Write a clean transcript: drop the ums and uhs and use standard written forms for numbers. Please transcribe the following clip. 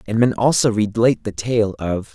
and men also relate the tale of